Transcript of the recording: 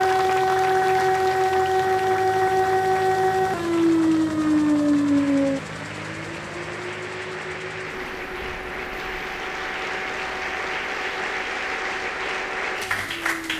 (no speech)